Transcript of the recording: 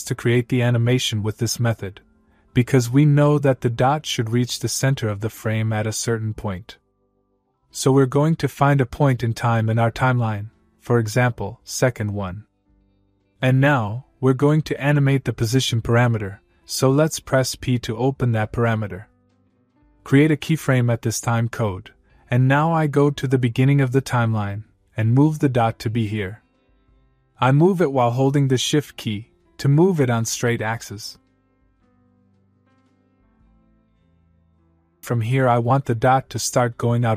to create the animation with this method, because we know that the dot should reach the center of the frame at a certain point. So we're going to find a point in time in our timeline, for example, second 1. And now, we're going to animate the position parameter, so let's press P to open that parameter. Create a keyframe at this time code, and now I go to the beginning of the timeline, and move the dot to be here. I move it while holding the Shift key, to move it on straight axis. From here I want the dot to start going out